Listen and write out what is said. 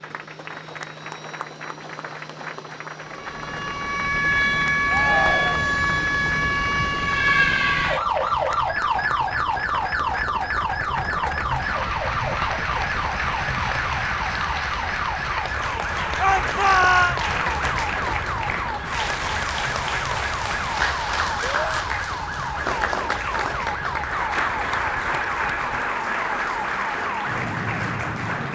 (no speech)